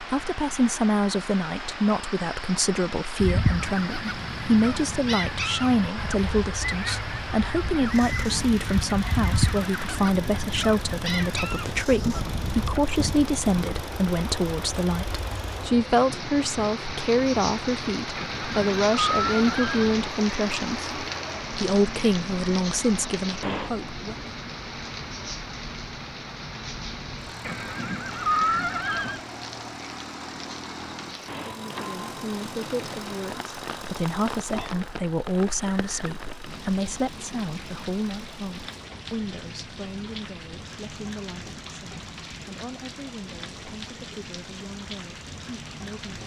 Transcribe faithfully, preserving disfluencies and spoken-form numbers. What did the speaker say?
After passing some hours of the night, not without considerable fear and trembling, he noticed a light shining at a little distance, and hoping it might proceed from some house where he could find a better shelter than in the top of the tree, he cautiously descended and went towards the light. She felt herself carried off her feet by the rush of incoherent impressions. The old king, who had long since given up all hope, but in half a second they were all sound asleep, and they slept sound the whole night long. Windows framed in gold let in the light of the sun, and on every window painted the figure of a young girl, each maiden